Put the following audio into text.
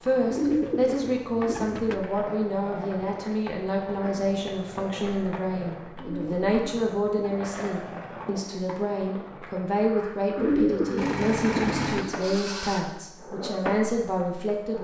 First, let us recall something of what we know of the anatomy and localization of function in the brain, and of the nature of ordinary sleep. To the brain convey with great rapidity messages to its various parts, which are answered by reflected